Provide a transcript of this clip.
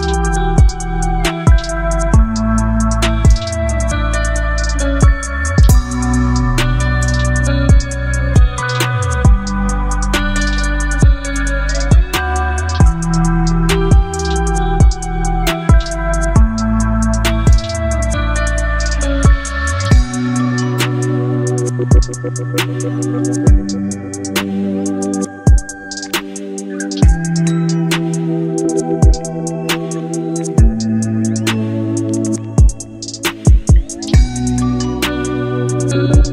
(no speech)